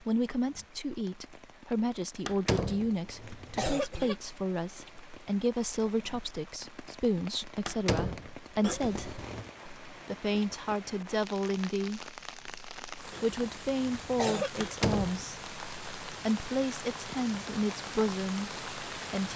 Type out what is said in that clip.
When we commenced to eat, Her Majesty ordered the eunuchs to place plates for us and give us silver chopsticks, spoons, etc., and said, "The faint-hearted devil in thee, which would fain fold its arms, and place its hands in its bosom, and